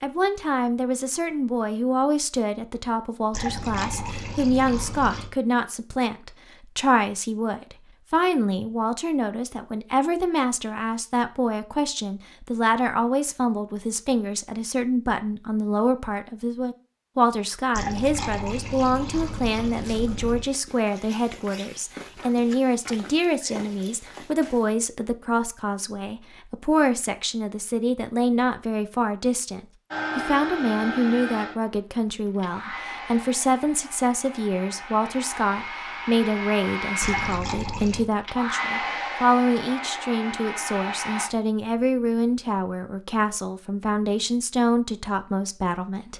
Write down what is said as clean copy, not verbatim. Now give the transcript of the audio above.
At one time, there was a certain boy who always stood at the top of Walter's class, whom young Scott could not supplant, try as he would. Finally, Walter noticed that whenever the master asked that boy a question, the latter always fumbled with his fingers at a certain button on the lower part of his whip. Walter Scott and his brothers belonged to a clan that made George's Square their headquarters, and their nearest and dearest enemies were the boys of the Cross Causeway, a poorer section of the city that lay not very far distant. He found a man who knew that rugged country well, and for 7 successive years Walter Scott made a raid, as he called it, into that country, following each stream to its source and studying every ruined tower or castle from foundation stone to topmost battlement.